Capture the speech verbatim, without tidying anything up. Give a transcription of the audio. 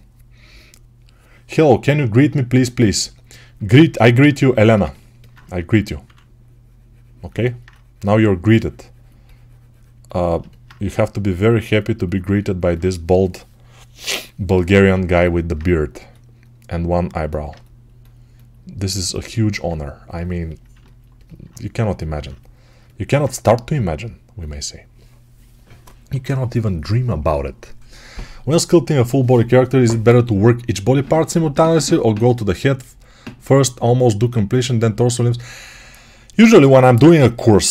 Hello, can you greet me, please, please? Greet, I greet you, Elena. I greet you. Okay, now you're greeted. Uh, you have to be very happy to be greeted by this bald Bulgarian guy with the beard and one eyebrow. This is a huge honor. I mean, you cannot imagine. You cannot start to imagine, we may say. You cannot even dream about it. When sculpting a full body character, is it better to work each body part simultaneously or go to the head first, almost do completion, then torso, limbs? Usually when I'm doing a course,